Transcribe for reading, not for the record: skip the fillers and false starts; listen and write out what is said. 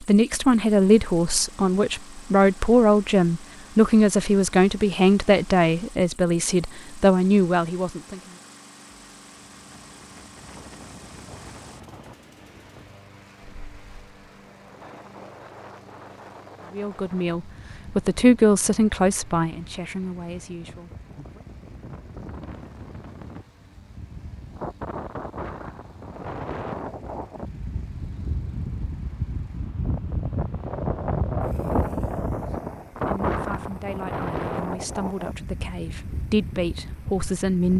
The next one had a led horse, on which rode poor old Jim, looking as if he was going to be hanged that day, as Billy said, though I knew well he wasn't thinking. A real good meal, with the two girls sitting close by and chattering away as usual. And not far from daylight either, when we stumbled up to the cave, dead beat, horses and men